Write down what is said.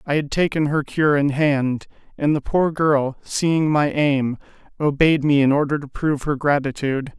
I had taken her cure in hand, and the poor girl, seeing my aim, obeyed me in order to prove her gratitude.